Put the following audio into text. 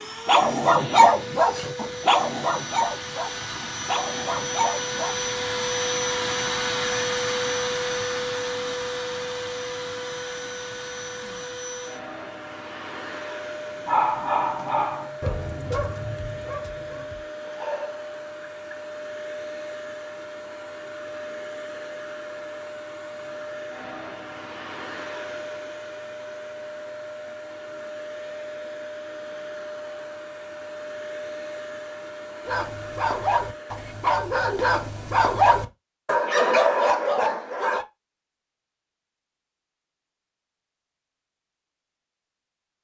(no speech)